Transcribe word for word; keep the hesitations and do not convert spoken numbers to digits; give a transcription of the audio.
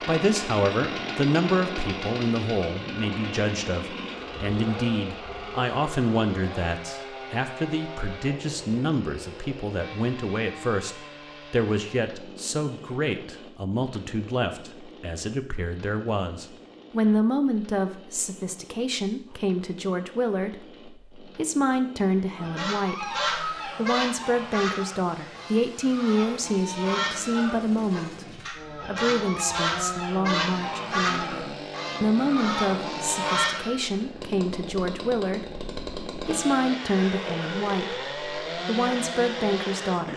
By this, however, the number of people in the whole may be judged of, and indeed, I often wondered that, after the prodigious numbers of people that went away at first, there was yet so great a multitude left, as it appeared there was. When the moment of sophistication came to George Willard, his mind turned to Helen White, the Winesburg banker's daughter. The eighteen years he has lived seem but a moment, a breathing space in the long march of humanity. When the moment of sophistication came to George Willard, his mind turned to Helen White, the Winesburg banker's daughter.